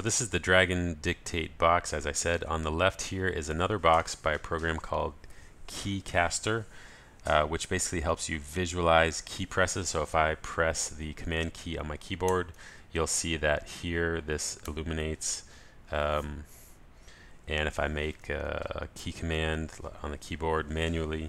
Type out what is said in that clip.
This is the Dragon Dictate box. As I said, on the left here is another box by a program called Keycaster, which basically helps you visualize key presses. So if I press the command key on my keyboard, you'll see that here this illuminates, and if I make a key command on the keyboard manually,